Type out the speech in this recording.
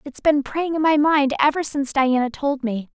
It's been preying in my mind ever since Diana told me.